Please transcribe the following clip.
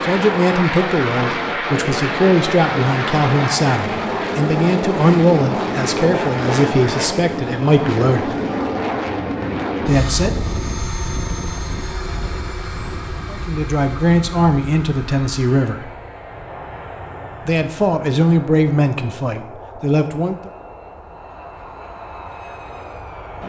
Sergeant Manton took the rope, which was securely strapped behind Calhoun's saddle, and began to unroll it as carefully as if he suspected it might be loaded. "That's it," to drive Grant's army into the Tennessee River. They had fought as only brave men can fight. They left